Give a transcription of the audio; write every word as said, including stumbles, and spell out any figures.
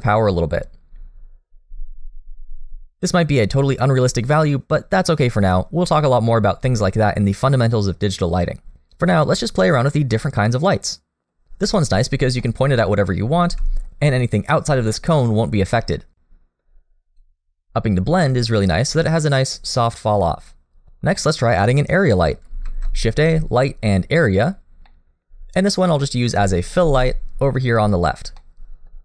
power a little bit. This might be a totally unrealistic value, but that's okay for now. We'll talk a lot more about things like that in the fundamentals of digital lighting. For now, let's just play around with the different kinds of lights. This one's nice because you can point it at whatever you want, and anything outside of this cone won't be affected. Upping the blend is really nice so that it has a nice soft fall off. Next, let's try adding an area light. Shift A, light and area. And this one I'll just use as a fill light over here on the left.